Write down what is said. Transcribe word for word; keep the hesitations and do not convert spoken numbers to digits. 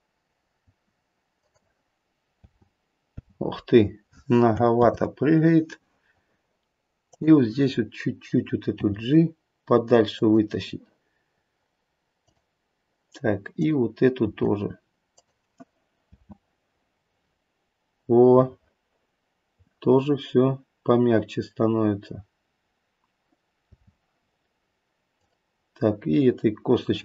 Ух ты, многовато прыгает. И вот здесь вот чуть-чуть вот эту G подальше вытащить. Так, и вот эту тоже. О, тоже все помягче становится. Так, и этой косточкой